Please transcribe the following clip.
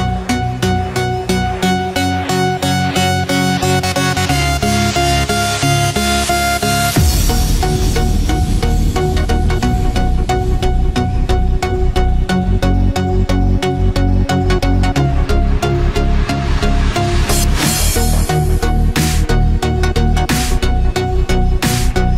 (no speech)